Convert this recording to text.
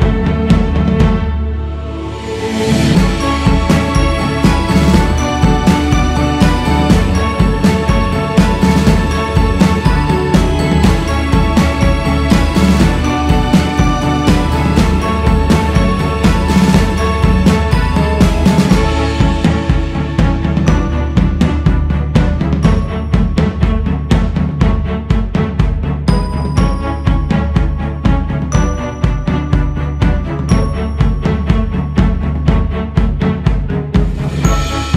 (no speech)